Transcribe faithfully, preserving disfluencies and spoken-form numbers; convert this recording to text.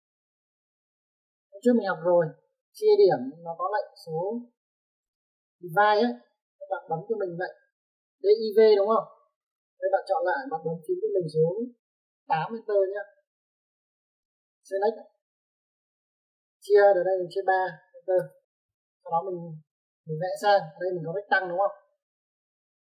Trước mình học rồi, chia điểm nó có lệnh số divide ấy, các bạn bấm cho mình lệnh div đúng không? Đây bạn chọn lại, bạn bấm phím cho mình số tám enter nhé. Select chia ở đây mình chia ba enter. Sau đó mình mình vẽ sang, ở đây mình có vách tăng đúng không?